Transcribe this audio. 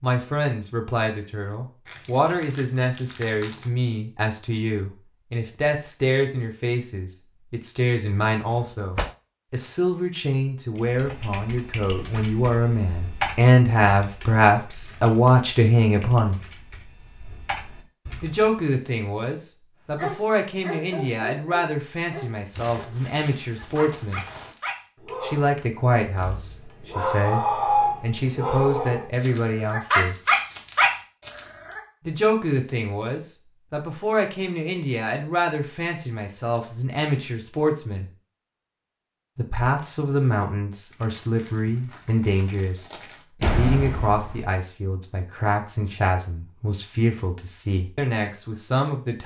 "My friends," replied the turtle, "water is as necessary to me as to you, and if death stares in your faces, it stares in mine also. A silver chain to wear upon your coat when you are a man, and have, perhaps, a watch to hang upon it." The joke of the thing was that before I came to India, I'd rather fancied myself as an amateur sportsman. She liked a quiet house, she said, and she supposed that everybody else did. The joke of the thing was that before I came to India, I'd rather fancied myself as an amateur sportsman. The paths over the mountains are slippery and dangerous, and leading across the ice fields by cracks and chasms was fearful to see. Their necks with some of the